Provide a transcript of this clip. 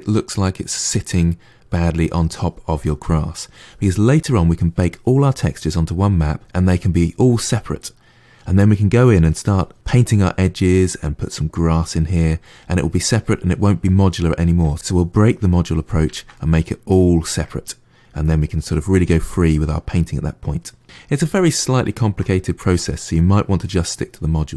looks like it's sitting badly on top of your grass, because later on we can bake all our textures onto one map and they can be all separate, and then we can go in and start painting our edges and put some grass in here, and it will be separate and it won't be modular anymore. So we'll break the module approach and make it all separate, and then we can sort of really go free with our painting at that point. It's a very slightly complicated process, so you might want to just stick to the module.